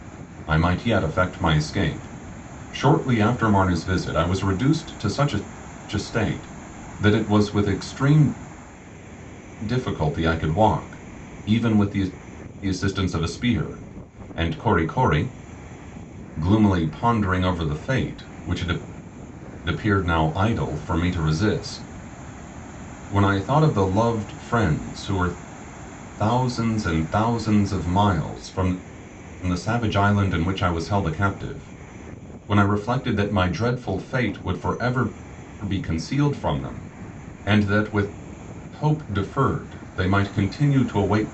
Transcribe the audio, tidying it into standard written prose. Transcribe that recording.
I might yet effect my escape. Shortly after Marna's visit, I was reduced to such a state that it was with extreme difficulty I could walk, even with the assistance of a spear, and Korikori, gloomily pondering over the fate which it appeared now idle for me to resist. When I thought of the loved friends who were thousands and thousands of miles from the savage island in which I was held a captive, when I reflected that my dreadful fate would forever be concealed from them, and that with hope deferred they might continue to await